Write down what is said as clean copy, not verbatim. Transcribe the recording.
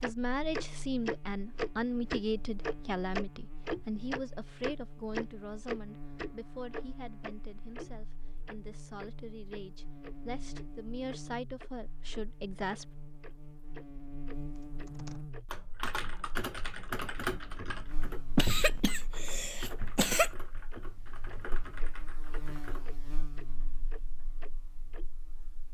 His marriage seemed an unmitigated calamity, and he was afraid of going to Rosamond before he had vented himself in this solitary rage, lest the mere sight of her should exasperate.